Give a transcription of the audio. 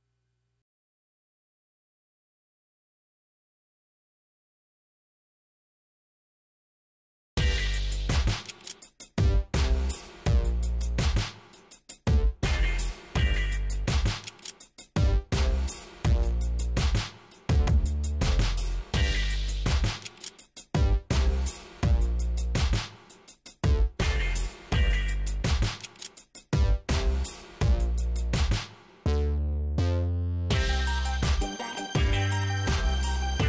(no speech)